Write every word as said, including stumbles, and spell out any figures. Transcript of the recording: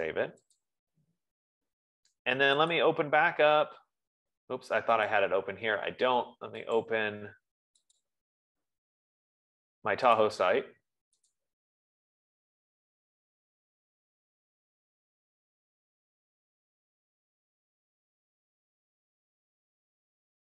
Save it. And then let me open back up. Oops, I thought I had it open here. I don't. Let me open my Tahoe site.